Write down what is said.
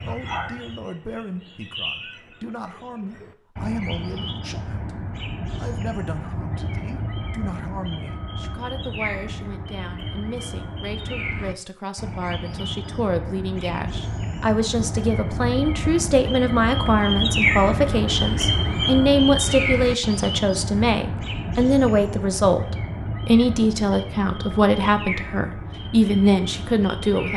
Oh, dear Lord Baron, he cried, do not harm me. I am only a little child. I have never done harm to thee. Do not harm me. She caught at the wire as she went down, and missing, raked her wrist across a barb until she tore a bleeding gash. I was just to give a plain, true statement of my acquirements and qualifications, and name what stipulations I chose to make, and then await the result. Any detailed account of what had happened to her, even then she could not do it without